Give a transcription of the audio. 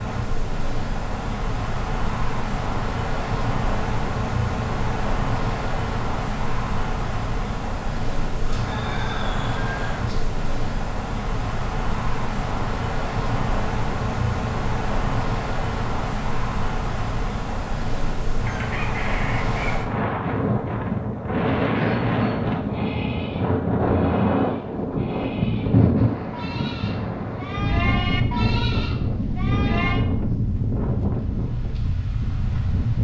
(no speech)